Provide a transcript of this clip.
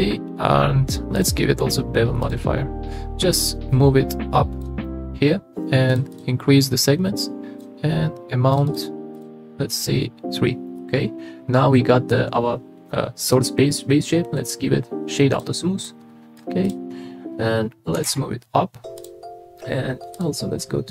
and let's give it also bevel modifier. Just move it up here and increase the segments and amount, let's say 3. Okay, now we got our source base shape. Let's give it shade auto smooth. Okay, and let's move it up, and also let's go to